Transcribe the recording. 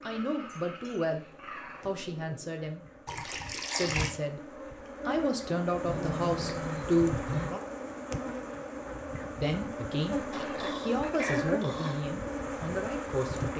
I know, but too well, how she answered him. Sydney said, I was turned out of the house too. Then, again, he offers his own opinion on the right course to take.